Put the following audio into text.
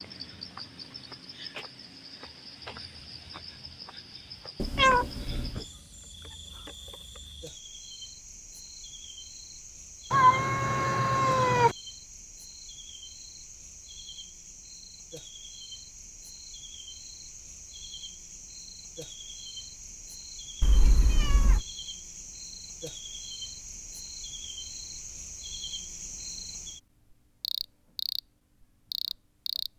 (no speech)